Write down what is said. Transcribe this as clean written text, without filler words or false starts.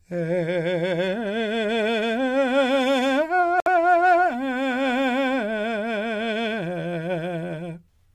(no speech)